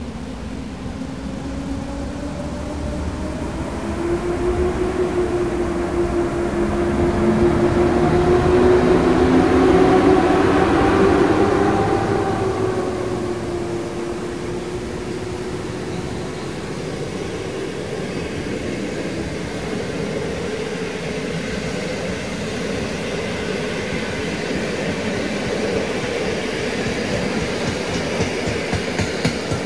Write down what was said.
(no speech)